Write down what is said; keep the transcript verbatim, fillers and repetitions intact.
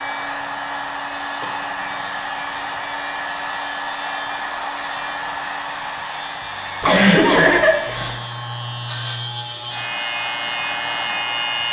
(no speech)